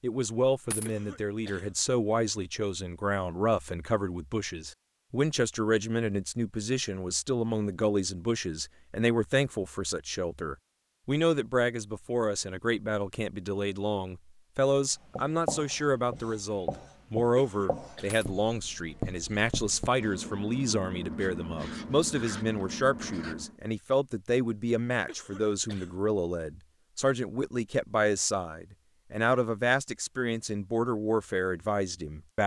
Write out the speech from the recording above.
It was well for the men that their leader had so wisely chosen ground rough and covered with bushes. Winchester Regiment in its new position was still among the gullies and bushes, and they were thankful for such shelter. "We know that Bragg is before us and a great battle can't be delayed long. Fellows, I'm not so sure about the result." Moreover, they had Longstreet and his matchless fighters from Lee's army to bear them up. Most of his men were sharpshooters, and he felt that they would be a match for those whom the guerrilla led. Sergeant Whitley kept by his side, and out of a vast experience in border warfare advised him.